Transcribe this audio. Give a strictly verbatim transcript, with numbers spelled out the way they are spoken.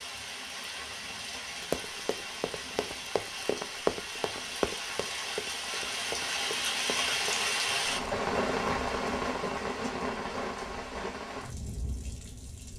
(no speech)